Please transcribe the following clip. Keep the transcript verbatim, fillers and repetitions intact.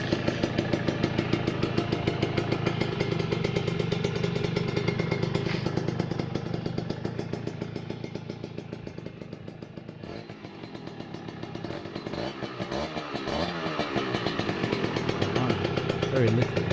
Very liquid.